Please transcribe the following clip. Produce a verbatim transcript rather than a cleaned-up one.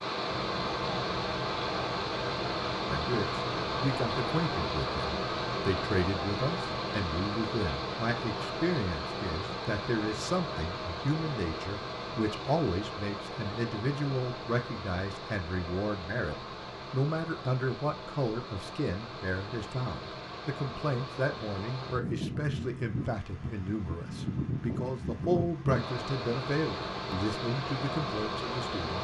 At which we got acquainted with them. They traded with us, and we with them. My experience is that there is something in human nature which always makes an individual recognize and reward merit, no matter under what color of skin merit is found. The complaints that morning were especially emphatic and numerous, because the whole breakfast had been a failure. Listening to the complaints of the students,